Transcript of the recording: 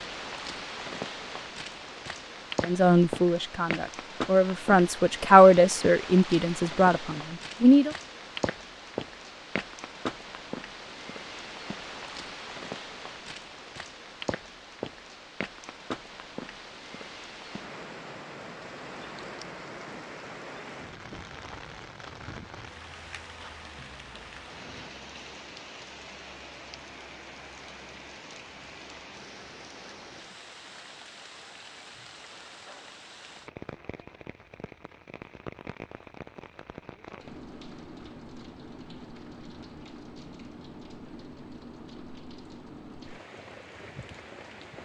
His own foolish conduct, or of affronts which cowardice or impudence has brought upon him. We need a...